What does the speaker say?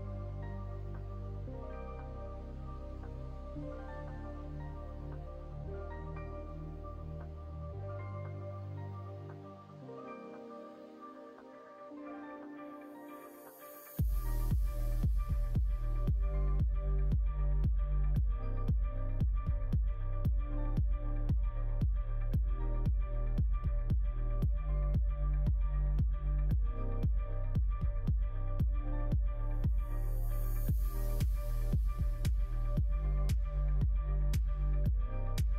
(no speech)